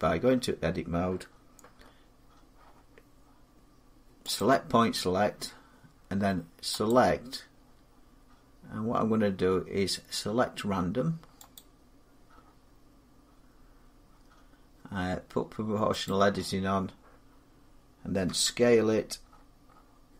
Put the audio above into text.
by going to edit mode, select point select, and then select, and what I'm going to do is select random, put proportional editing on, and then scale it